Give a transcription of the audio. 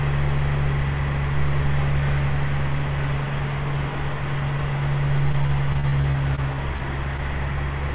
(no speech)